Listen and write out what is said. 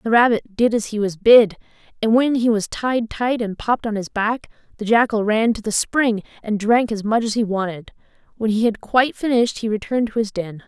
The rabbit did as he was bid, and when he was tied tight and popped on his back, the jackal ran to the spring and drank as much as he wanted. When he had quite finished, he returned to his den.